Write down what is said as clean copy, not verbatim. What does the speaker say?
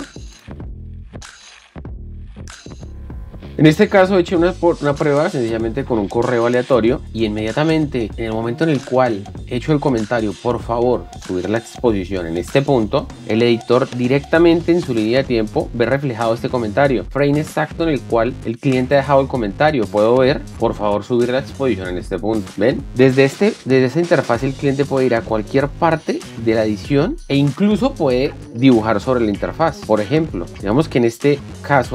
En este caso he hecho una prueba sencillamente con un correo aleatorio y inmediatamente en el momento en el cual he hecho el comentario, por favor, subir la exposición en este punto, el editor directamente en su línea de tiempo ve reflejado este comentario, frame exacto en el cual el cliente ha dejado el comentario. Puedo ver, por favor, subir la exposición en este punto. ¿Ven? Desde esta interfaz el cliente puede ir a cualquier parte de la edición e incluso puede dibujar sobre la interfaz. Por ejemplo, digamos que en este caso